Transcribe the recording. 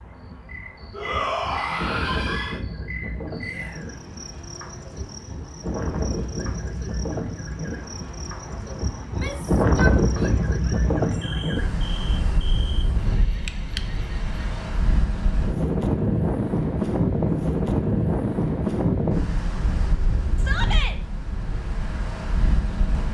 (no speech)